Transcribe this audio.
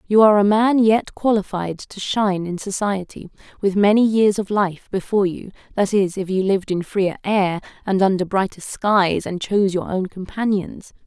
You are a man yet qualified to shine in society, with many years of life before you, that is, if you lived in freer air and under brighter skies and chose your own companions.